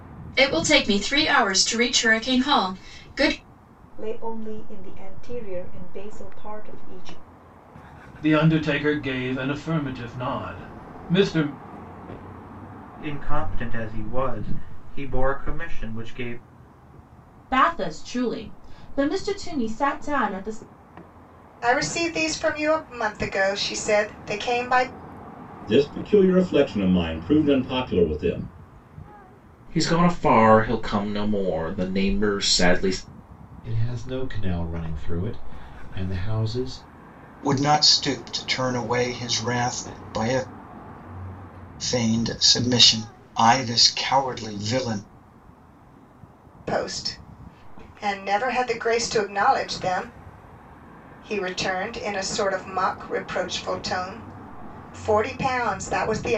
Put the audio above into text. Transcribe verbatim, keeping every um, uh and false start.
It will take me three hours to reach Hurricane Hall. Good. Lay only in the anterior and basal part of each. The Undertaker gave an affirmative nod. Mister Incompetent as he was, he bore a commission which gave Bathos, truly. But Mister Tooney sat down at the... I received these from you a month ago, she said. They came by... This peculiar reflection of mine proved unpopular with him. He's gone afar, he'll come no more. The neighbors sadly... It has no canal running through it, and the houses... would not stoop to turn away his wrath by a feigned submission. I, this cowardly villain... Post. And never had the grace to acknowledge them, he returned in a sort of mock reproachful tone. Forty pounds, that was the